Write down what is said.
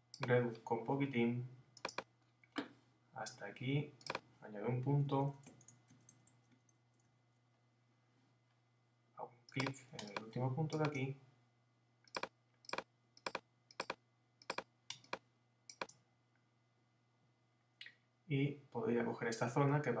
reduzco un poquitín hasta aquí, añado un punto, hago un clic en el último punto de aquí, y podría coger esta zona que